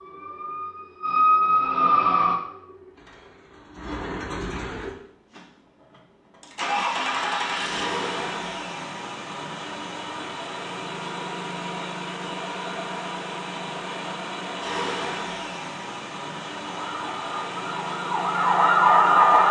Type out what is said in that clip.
(no speech)